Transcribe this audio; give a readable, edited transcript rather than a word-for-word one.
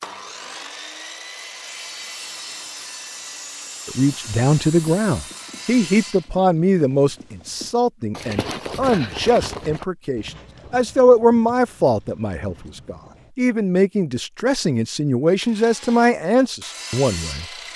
reached down to the ground. He heaped upon me the most insulting and unjust imprecations, as though it were my fault that my health was gone, even making distressing insinuations as to my ancestors. One way,